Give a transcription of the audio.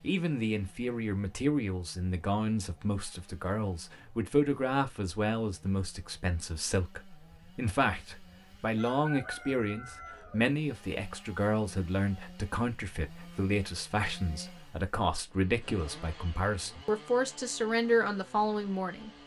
Even the inferior materials in the gowns of most of the girls would photograph as well as the most expensive silk. In fact, by long experience, many of the extra girls had learned to counterfeit the latest fashions at a cost ridiculous by comparison. Were forced to surrender on the following morning.